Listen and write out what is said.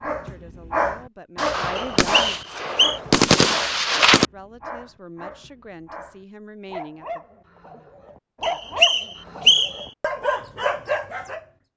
Richard is a loyal but misguided young man. His relatives were much chagrined to see him remaining at the